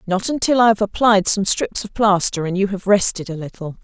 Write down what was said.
Not until I've applied some strips of plaster and you have rested a little.